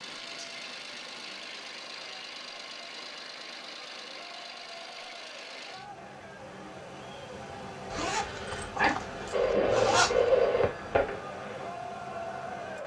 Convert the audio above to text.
(no speech)